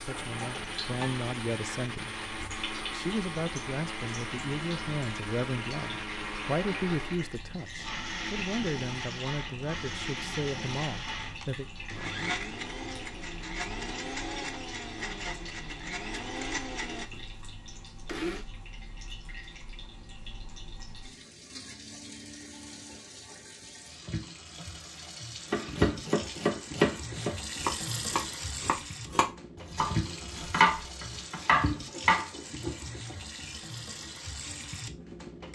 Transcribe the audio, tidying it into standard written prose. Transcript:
touching that crown not yet ascended. She was about to grasp him with the eager hands of Reverend Young. Why did he refuse to touch? It wondered him that one of the records should say of them all that it...